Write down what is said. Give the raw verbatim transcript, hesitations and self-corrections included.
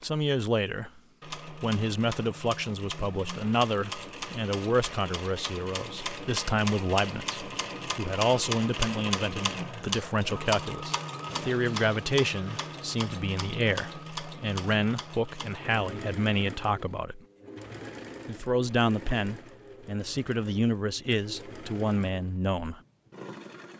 Some years later, when his method of fluxions was published, another and a worse controversy arose, this time with Leibniz, who had also independently invented the differential calculus. The theory of gravitation seemed to be in the air, and Wren, Hooke, and Halley had many a talk about it. He throws down the pen, and the secret of the universe is, to one man, known.